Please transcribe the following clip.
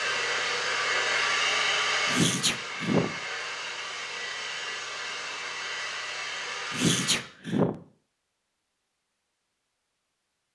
(no speech)